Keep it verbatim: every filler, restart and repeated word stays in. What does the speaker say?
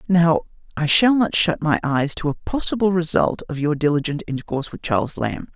Now, I shall not shut my eyes to a possible result of your diligent intercourse with Charles Lamb.